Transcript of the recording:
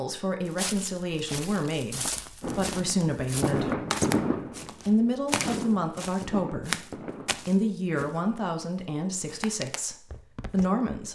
for a reconciliation were made, but were soon abandoned. In the middle of the month of October, in the year 1066, the Normans